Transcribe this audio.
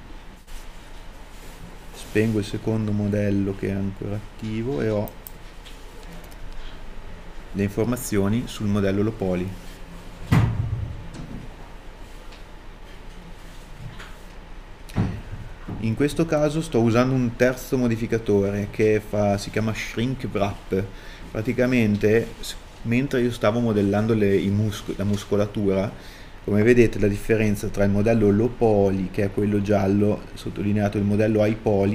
Spengo il secondo modello che è ancora attivo e ho le informazioni sul modello low poly. In questo caso sto usando un terzo modificatore che si chiama Shrink Wrap. Praticamente, mentre io stavo modellando la muscolatura, come vedete la differenza tra il modello low poly, che è quello giallo sottolineato, e il modello high poly